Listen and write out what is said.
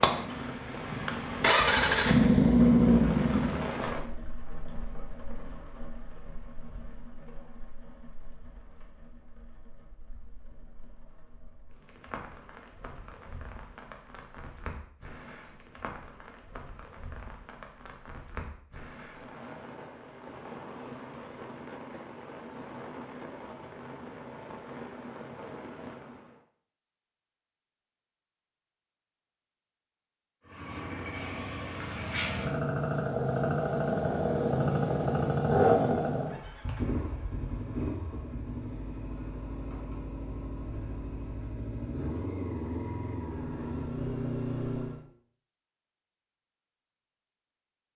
(no speech)